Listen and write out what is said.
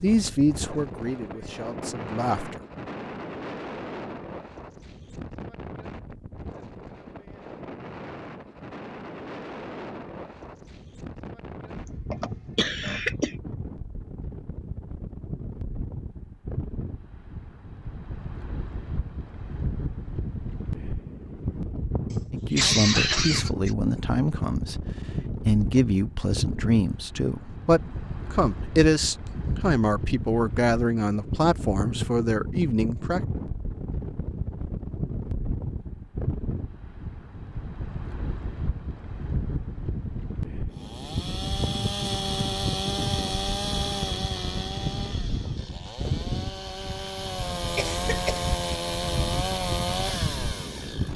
These feats were greeted with shouts of laughter. You slumber peacefully when the time comes, and give you pleasant dreams, too. But, come, it is time our people were gathering on the platforms for their evening practice.